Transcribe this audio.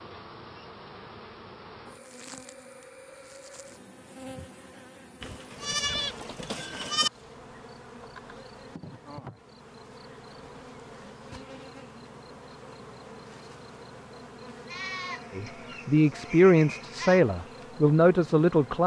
The experienced sailor will notice a little cloud